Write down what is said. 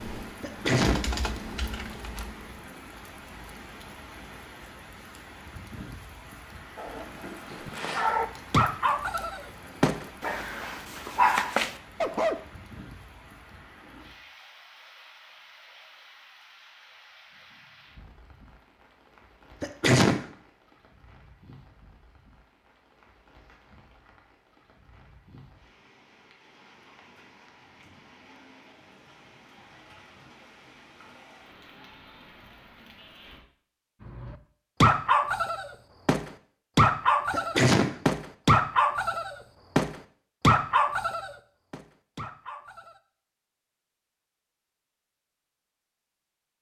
(no speech)